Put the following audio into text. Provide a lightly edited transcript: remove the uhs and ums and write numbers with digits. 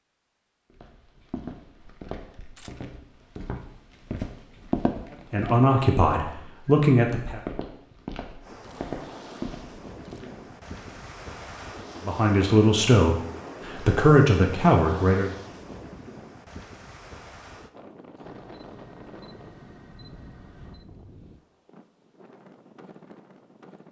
and unoccupied, looking at the behind his little stove, the courage of the coward greater.